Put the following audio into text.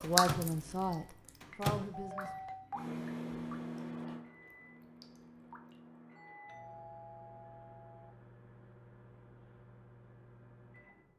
The wife went inside. Follow her business.